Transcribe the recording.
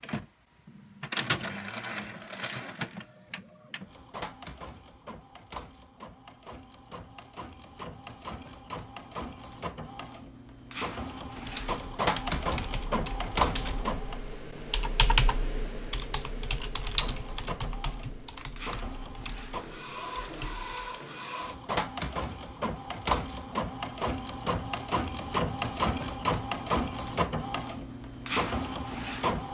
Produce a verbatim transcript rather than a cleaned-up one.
(no speech)